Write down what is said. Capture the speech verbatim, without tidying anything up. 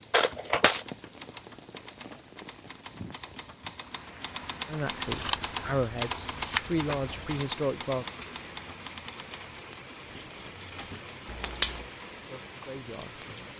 And that's it. Arrowheads. Three large prehistoric bark. Graveyard.